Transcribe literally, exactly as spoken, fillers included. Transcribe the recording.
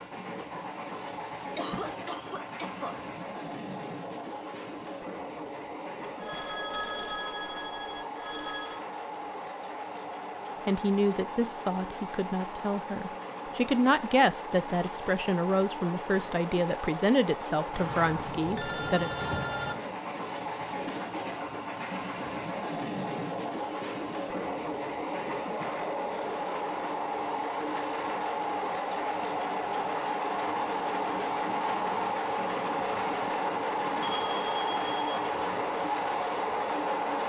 And he knew that this thought he could not tell her. She could not guess that that expression arose from the first idea that presented itself to Vronsky, that it...